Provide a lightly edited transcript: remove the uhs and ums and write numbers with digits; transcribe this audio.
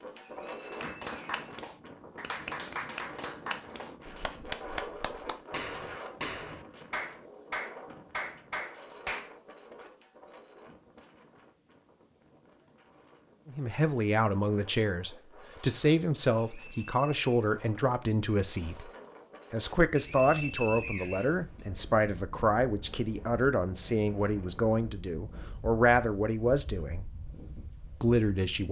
Him heavily out among the chairs. To save himself, he caught a shoulder and dropped into a seat. As quick as thought he tore open the letter, in spite of the cry which Kitty uttered on seeing what he was going to do, or rather what he was doing. Glittered as she